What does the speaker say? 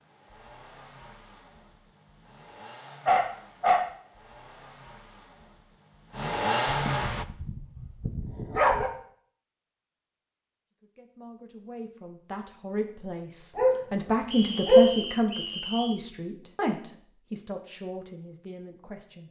She could get Margaret away from that horrid place and back into the pleasant comforts of Harley Street. Right. He stopped short in his vehement question.